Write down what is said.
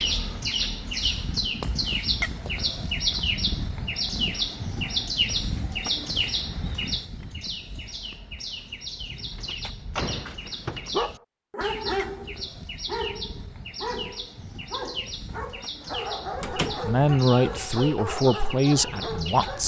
Men write 3 or 4 plays at once.